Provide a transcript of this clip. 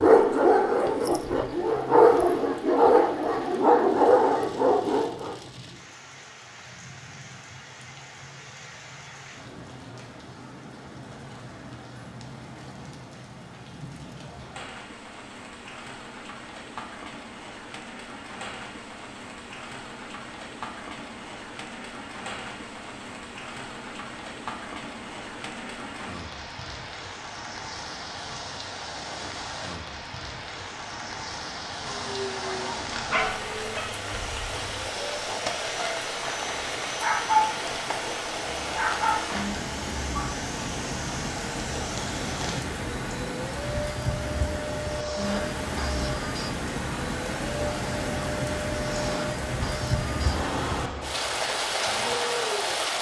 (no speech)